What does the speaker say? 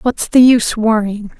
What's the use worrying?